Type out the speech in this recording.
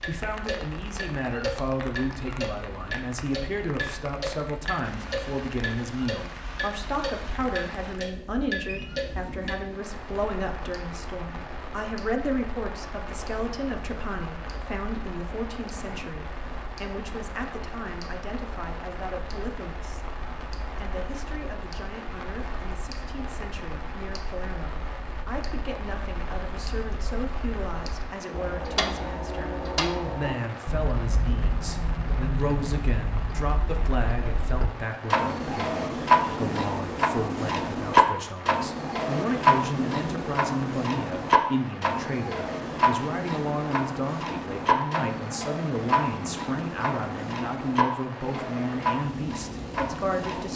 He found it an easy matter to follow the route taken by the lion, as he appeared to have stopped several times before beginning his meal. Our stock of powder had remained uninjured after having risked blowing up during the storm. I have read the reports of the skeleton of Trapani, found in the 14th century, and which was at the time identified as that of Polyphemus, and the history of the giant unearthed in the 16th century near Palermo. I could get nothing out of a servant so feudalized, as it were, to his master. The old man fell on his knees, then rose again, dropped the flag, and fell backward on the pavement, the wall at full length with outstretched arms. On one occasion an enterprising Mbonita, Indian and trader, was riding along on his donkey late one night when suddenly a lion sprang out on him, knocking over both man and beast. Its guard was